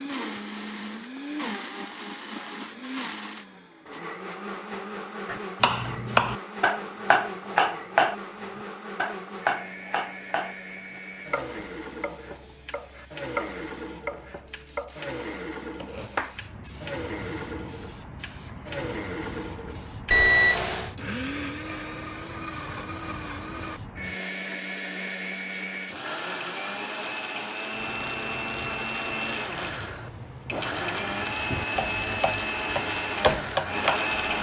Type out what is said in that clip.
(no speech)